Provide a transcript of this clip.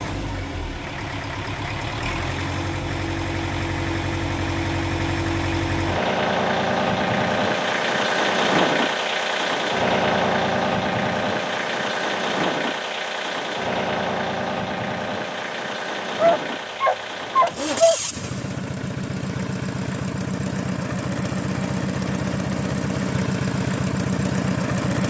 (no speech)